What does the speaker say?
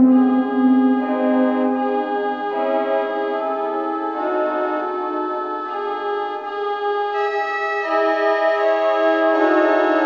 (no speech)